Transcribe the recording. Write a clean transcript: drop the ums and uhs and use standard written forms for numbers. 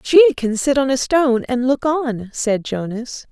"She can sit on a stone and look on," said Jonas.